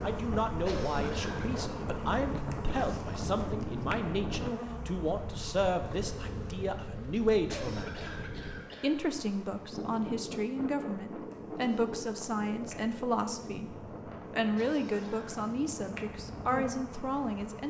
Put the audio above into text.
I do not know why it should be so, but I am compelled by something in my nature to want to serve this idea of a new age for mankind. Interesting books on history and government, and books of science and philosophy, and really good books on these subjects are as enthralling as any